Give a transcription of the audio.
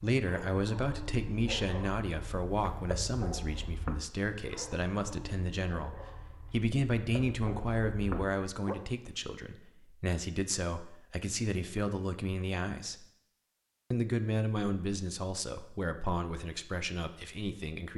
Later, I was about to take Misha and Nadia for a walk when a summons reached me from the staircase that I must attend the general. He began by deigning to inquire of me where I was going to take the children, and as he did so, I could see that he failed to look me in the eyes. And the good man of my own business also, whereupon, with an expression of, if anything, increased